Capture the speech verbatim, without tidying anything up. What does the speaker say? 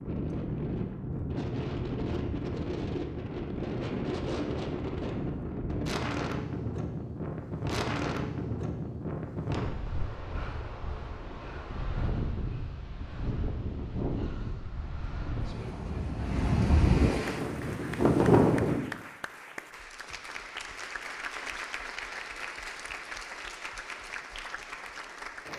(no speech)